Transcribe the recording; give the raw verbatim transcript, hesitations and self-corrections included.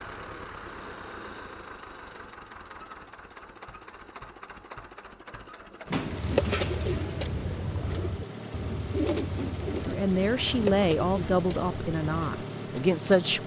And there she lay, all doubled up in a knot. Against such